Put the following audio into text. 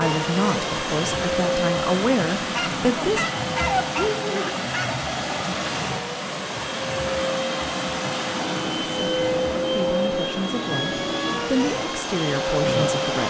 I was not, of course, at that time aware that this portions of light than the exterior portions of the retina.